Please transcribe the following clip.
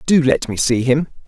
Do let me see him.